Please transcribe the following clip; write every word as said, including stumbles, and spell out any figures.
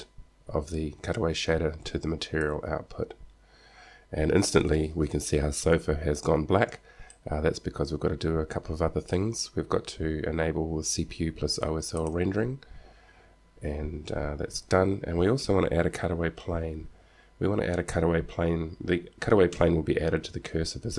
text of the cutaway shader to the material output. And instantly we can see our sofa has gone black. Uh, that's because we've got to do a couple of other things. We've got to enable C P U plus O S L rendering, and uh, that's done. And we also want to add a cutaway plane. We want to add a cutaway plane. The cutaway plane will be added to the cursor visit